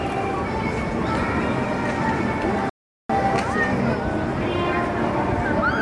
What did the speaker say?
(no speech)